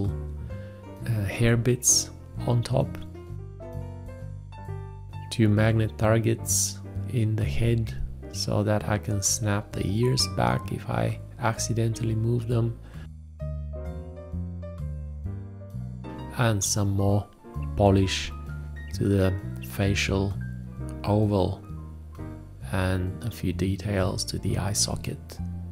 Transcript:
hair bits on top to magnet targets in the head so that I can snap the ears back if I accidentally move them, and some more polish to the facial oval and a few details to the eye socket.